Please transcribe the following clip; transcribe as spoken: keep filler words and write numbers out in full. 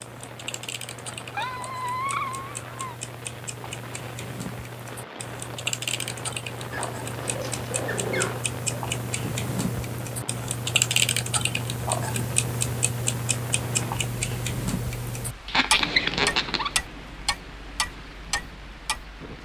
(no speech)